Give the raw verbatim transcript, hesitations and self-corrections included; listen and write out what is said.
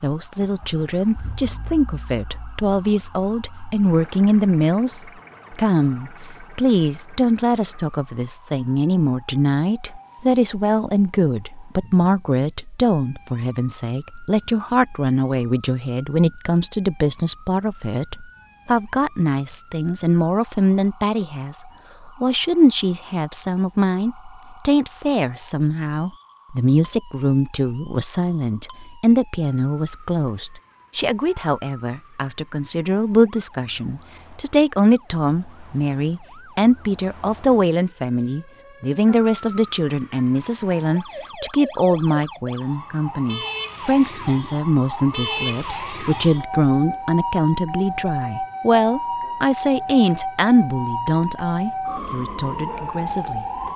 Those little children, just think of it, twelve years old and working in the mills. Come, please don't let us talk of this thing anymore tonight. That is well and good, but Margaret, don't, for heaven's sake, let your heart run away with your head when it comes to the business part of it. I've got nice things and more of them than Patty has. Why shouldn't she have some of mine? Tain't fair, somehow. The music room, too, was silent, and the piano was closed. She agreed, however, after considerable discussion, to take only Tom, Mary, and Peter of the Whalen family, leaving the rest of the children and Missus Whalen to keep old Mike Whalen company. Frank Spencer moistened his lips, which had grown unaccountably dry. "Well, I say ain't and bully, don't I?" he retorted aggressively.